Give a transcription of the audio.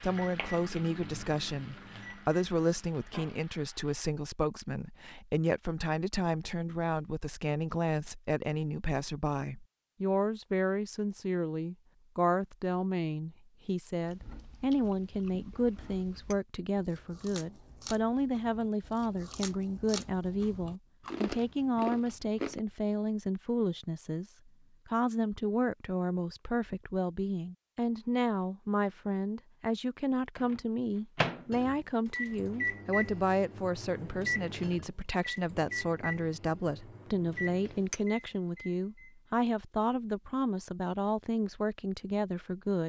Some were in close and eager discussion. Others were listening with keen interest to a single spokesman, and yet from time to time turned round with a scanning glance at any new passer-by. "Yours very sincerely, Garth Dalmain," he said. "Anyone can make good things work together for good, but only the Heavenly Father can bring good out of evil, and taking all our mistakes and failings and foolishnesses, cause them to work to our most perfect well-being. And now, my friend, as you cannot come to me, may I come to you?" "I want to buy it for a certain personage who needs a protection of that sort under his doublet." "And of late, in connection with you, I have thought of the promise about all things working together for good.